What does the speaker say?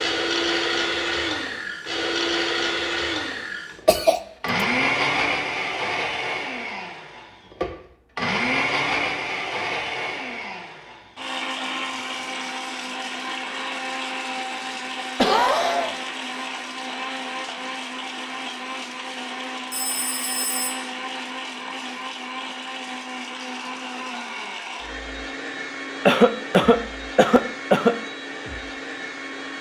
(no speech)